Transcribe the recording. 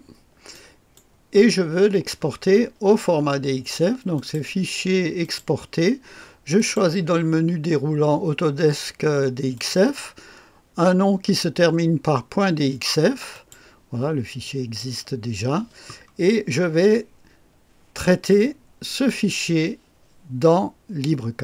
Et je veux l'exporter au format DXF, donc c'est fichier exporter. Je choisis dans le menu déroulant Autodesk DXF un nom qui se termine par .dxf. Voilà, le fichier existe déjà. Et je vais traiter ce fichier dans LibreCAD.